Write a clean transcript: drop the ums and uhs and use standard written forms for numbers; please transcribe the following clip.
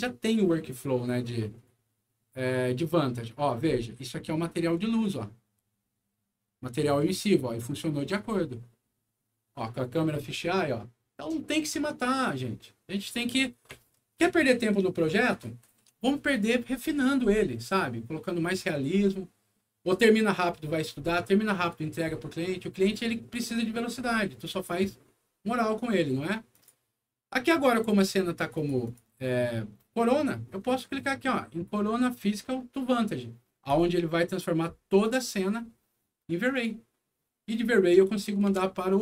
já tem o workflow, né, de Vantage. Ó, veja, isso aqui é o material de luz, ó. Material emissivo, ó, e funcionou de acordo. Ó, com a câmera fisheye, ó. Então não tem que se matar, gente. A gente tem que... Quer perder tempo no projeto? Vamos perder refinando ele, sabe? Colocando mais realismo. Ou termina rápido, vai estudar. Termina rápido, entrega para o cliente. O cliente, ele precisa de velocidade. Tu só faz moral com ele, não é? Aqui agora, como a cena está como Corona, eu posso clicar aqui, ó, em Corona Physical to Vantage, aonde ele vai transformar toda a cena em V-Ray. E de V-Ray eu consigo mandar para o